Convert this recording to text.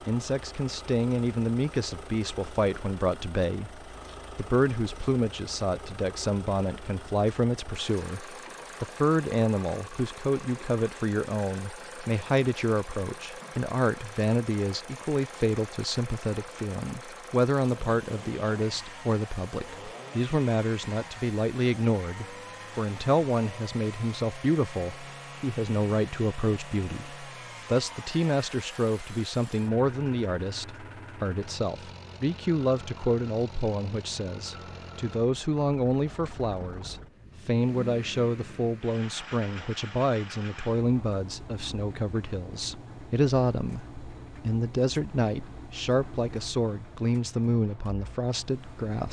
Insects can sting, and even the meekest of beasts will fight when brought to bay. The bird whose plumage is sought to deck some bonnet can fly from its pursuer. The furred animal, whose coat you covet for your own, may hide at your approach. In art, vanity is equally fatal to sympathetic feeling, whether on the part of the artist or the public. These were matters not to be lightly ignored, for until one has made himself beautiful, he has no right to approach beauty. Thus the tea master strove to be something more than the artist, art itself. Rikiu loved to quote an old poem which says, "To those who long only for flowers, fain would I show the full-blown spring which abides in the toiling buds of snow-covered hills." It is autumn. In the desert night, sharp like a sword, gleams the moon upon the frosted grass.